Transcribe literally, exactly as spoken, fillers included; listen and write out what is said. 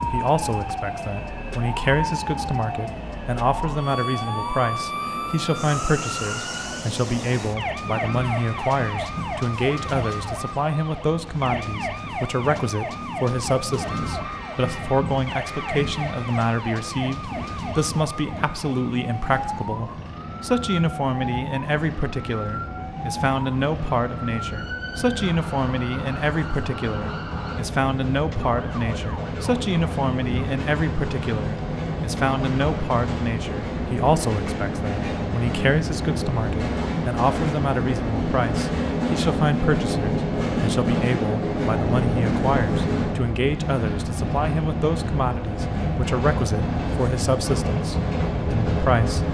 He also expects that, when he carries his goods to market and offers them at a reasonable price, he shall find purchasers, and shall be able, by the money he acquires, to engage others to supply him with those commodities which are requisite for his subsistence. But if the foregoing explication of the matter be received, this must be absolutely impracticable. Such a uniformity in every particular is found in no part of nature. Such a uniformity in every particular is found in no part of nature. Such a uniformity in every particular is found in no part of nature. He also expects that, when he carries his goods to market and offers them at a reasonable price, he shall find purchasers, and shall be able, by the money he acquires, to engage others to supply him with those commodities which are requisite for his subsistence. The price